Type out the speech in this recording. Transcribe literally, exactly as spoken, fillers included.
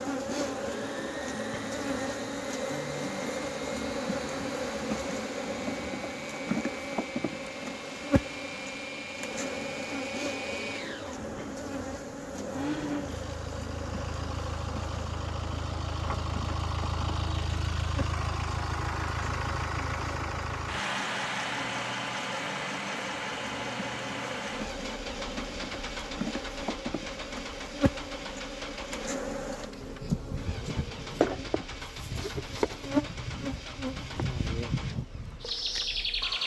(no speech)